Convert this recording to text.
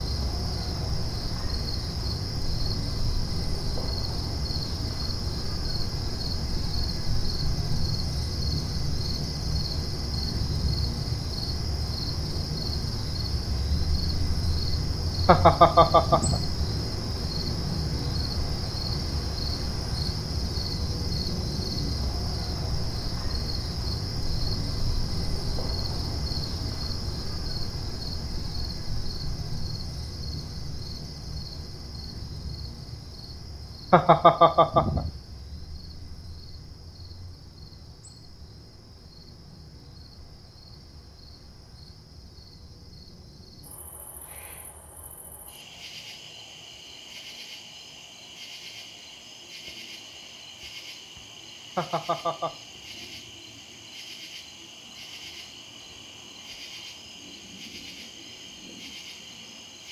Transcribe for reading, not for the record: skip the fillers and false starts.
(no speech)